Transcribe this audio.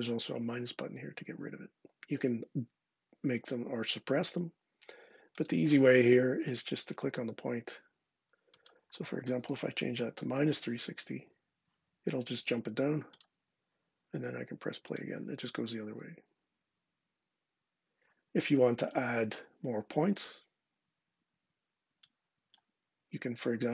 There's also a minus button here to get rid of it. You can make them or suppress them, but the easy way here is just to click on the point. So for example, if I change that to -360, it'll just jump it down, and then I can press play again. It just goes the other way. If you want to add more points, you can, for example,